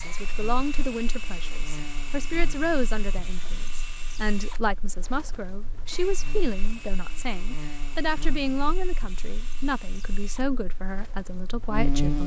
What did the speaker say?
which belonged to the winter pleasures. Her spirits rose under their influence, and, like Mrs Musgrove, she was feeling, though not saying, that after being long in the country, nothing could be so good for her as a little quiet cheerfulness.